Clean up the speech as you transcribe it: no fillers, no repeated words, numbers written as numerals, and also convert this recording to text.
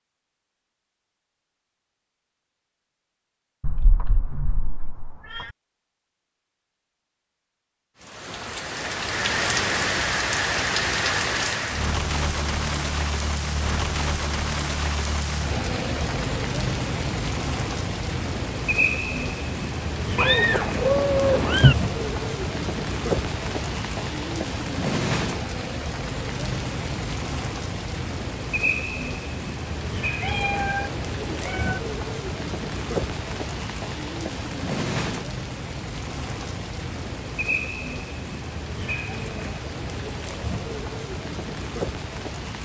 (no speech)